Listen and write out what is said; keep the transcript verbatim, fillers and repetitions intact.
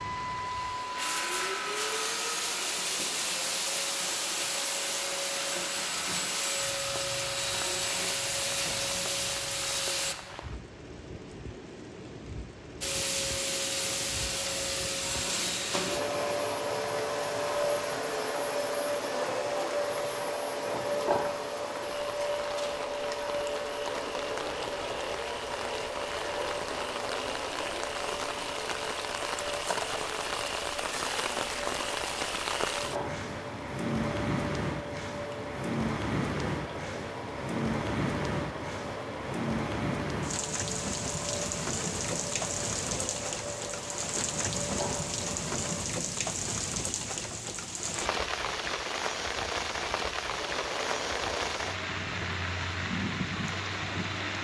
(no speech)